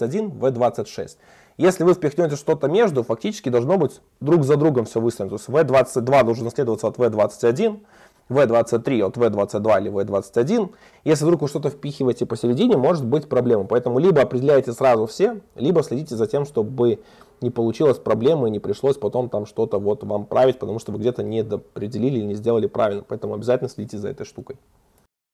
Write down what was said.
V26. Если вы впихнете что-то между, фактически должно быть друг за другом все выстроено. То есть V22 должен наследоваться от V21, V23 от V22 или V21. Если вдруг вы что-то впихиваете посередине, может быть проблема. Поэтому либо определяйте сразу все, либо следите за тем, чтобы не получилось проблемы и не пришлось потом там что-то вот вам править, потому что вы где-то не определили или не сделали правильно. Поэтому обязательно следите за этой штукой.